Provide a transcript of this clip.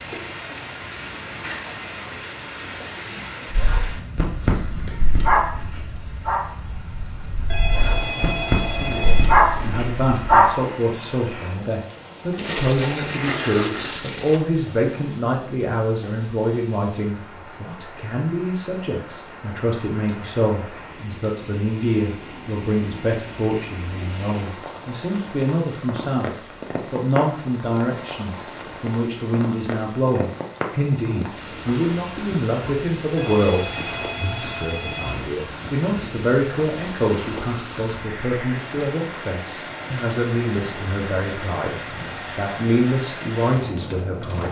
Saltwater Social all day. But supposing it to be true that all his vacant nightly hours are employed in writing, what can be his subjects? I trust it may be so, and that the new year will bring us better fortune than the old. There seems to be another from south, but not from the direction from which the wind is now blowing. Indeed, we would not be in love with him for the world. We noticed the very clear echoes we passed close to a perpendicular rock face. As a realist in her very pride, that realist rises with her pride.